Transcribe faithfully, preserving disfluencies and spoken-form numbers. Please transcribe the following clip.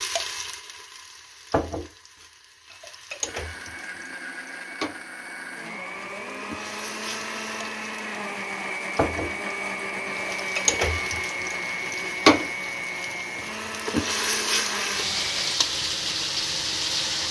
(no speech)